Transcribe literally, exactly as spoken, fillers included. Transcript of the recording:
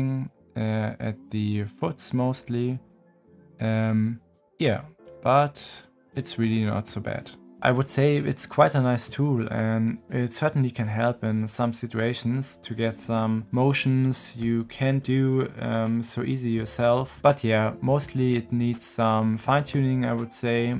uh, at the foots mostly. Um, yeah, but it's really not so bad. I would say it's quite a nice tool, and it certainly can help in some situations to get some motions you can't do um, so easy yourself. But yeah, mostly it needs some fine-tuning, I would say.